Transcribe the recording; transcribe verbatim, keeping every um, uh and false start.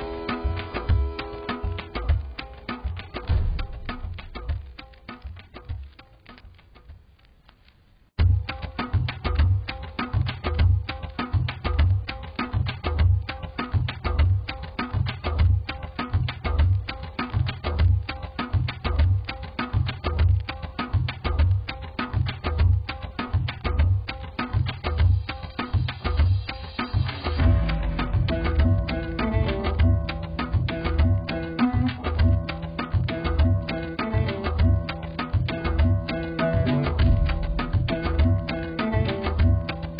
(no speech)